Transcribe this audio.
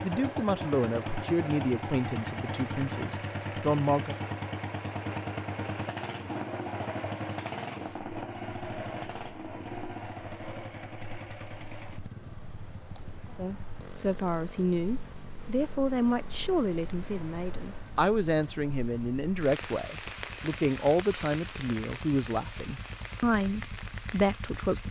The Duke de Matalona procured me the acquaintance of the two princes, Don Margaret so far as he knew, therefore they might surely let him see the maiden. I was answering him in an indirect way, looking all the time at Camille, who was laughing. That which was to